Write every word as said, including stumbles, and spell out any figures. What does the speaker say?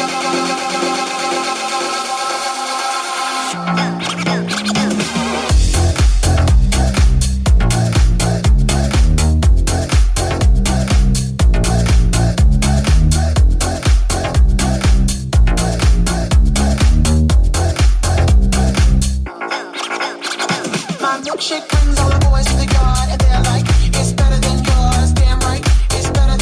(no speech)